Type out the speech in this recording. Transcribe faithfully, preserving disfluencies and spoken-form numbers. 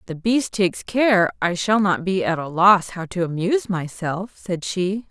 "The beast takes care I shall not be at a loss how to amuse myself," said she.